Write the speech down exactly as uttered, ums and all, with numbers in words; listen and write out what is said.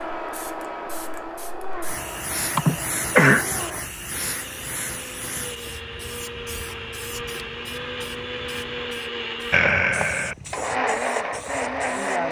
(no speech)